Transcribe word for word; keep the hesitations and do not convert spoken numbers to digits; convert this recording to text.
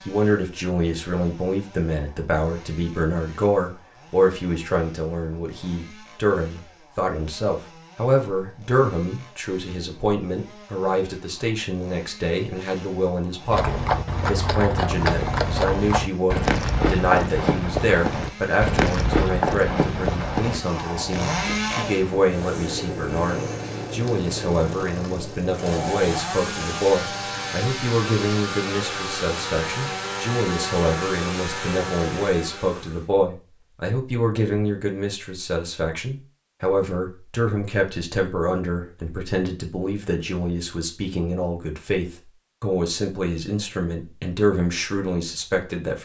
He wondered if Julius really believed the men at the Bower to be Bernard Gore, or if he was trying to learn what he, Durham, thought himself. However, Durham, true to his appointment, arrived at the station the next day and had the will in his pocket. Miss Plantagenet, as I knew she would, denied that he was there, but afterwards, when I threatened to bring the police onto the scene, she gave way and let me see Bernard. Julius, however, in a most benevolent way, spoke to the boy. "I hope you are giving your good mistress satisfaction?" Julius, however, in a most benevolent way, spoke to the boy. "I hope you are giving your good mistress satisfaction?" However, Durham kept his temper under and pretended to believe that Julius was speaking in all good faith. Gore was simply his instrument, and Durham shrewdly suspected that